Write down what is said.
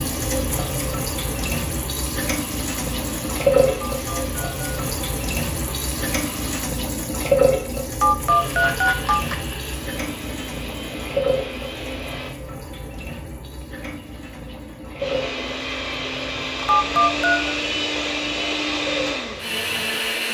(no speech)